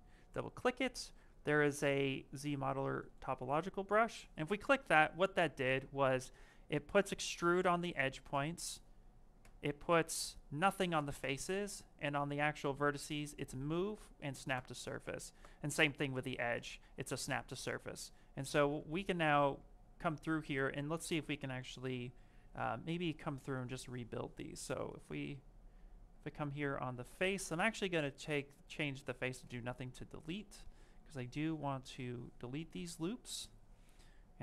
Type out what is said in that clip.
Double click it. There is a ZModeler topological brush. And if we click that, what that did was it puts extrude on the edge points. It puts nothing on the faces, and on the actual vertices, it's move and snap to surface. And same thing with the edge. It's a snap to surface. And so we can now come through here, and let's see if we can actually maybe come through and just rebuild these. So if we come here on the face, I'm actually going to change the face to do nothing to delete, because I do want to delete these loops.